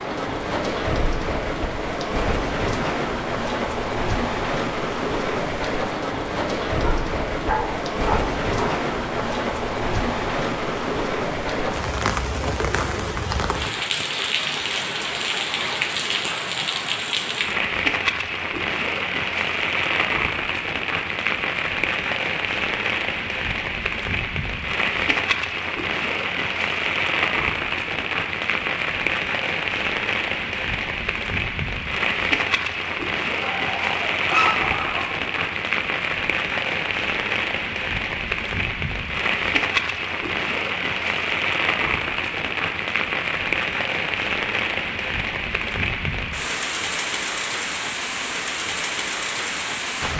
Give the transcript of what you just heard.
(no speech)